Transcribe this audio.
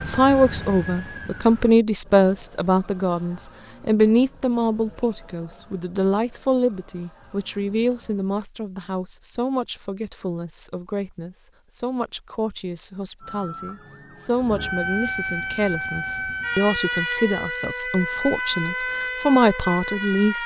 Fireworks over, the company dispersed about the gardens and beneath the marble porticos with the delightful liberty which reveals in the master of the house so much forgetfulness of greatness, so much courteous hospitality, so much magnificent carelessness. We ought to consider ourselves unfortunate, for my part at least,